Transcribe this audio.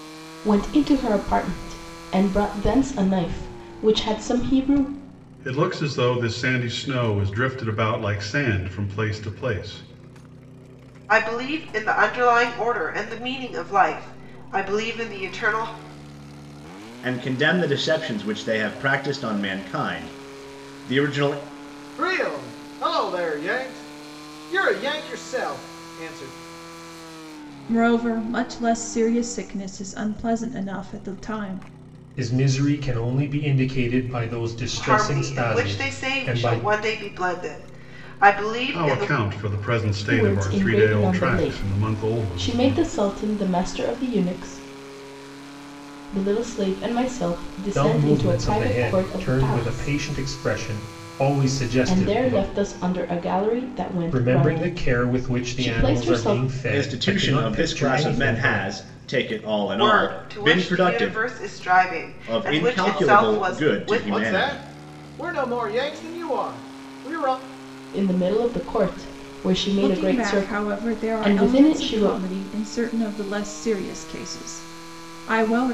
went into her apartment, and brought thence a knife, which had some Hebrew. It looks as though this sandy snow is drifted about like sand from place to place. I believe in the underlying order and the meaning of life. I believe in the eternal... and condemn the deceptions which they have practiced on mankind. The original... Real! Hello there, Yanks. You're a Yank yourself, answered. Moreover, much less serious sickness is unpleasant enough at the time. His misery can only be indicated by those distressing spasms, which they say we shall one day be blended. I believe in the... account for the present state of our 3-day-old tracks and the month-old one. She made the Sultan, the master of the eunuchs, the little slave, and myself descend into a private court of the palace, with a patient expression, always suggestive, and there left us under a gallery that went remembering round. The care with which the animals are being fed. The institution of this class of men has, take it all in all, been productive is striving, of incalculable good to humanity. What's that? We're no more Yanks than you are. We're up in the middle of the court, where she made a great circle. However, there are and within it she wrote in certain of the less serious cases. I well